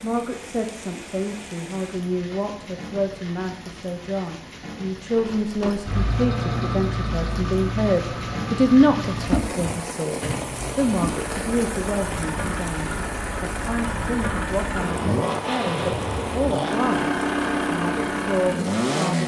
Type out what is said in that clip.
Margaret said something. She hardly knew what. Her throat and mouth were so dry, and the children's noise completely prevented her from being heard. He did not get up when he saw them, so Margaret had moved away from him and down. I was trying to think of what I was going to say, but all at once, Margaret saw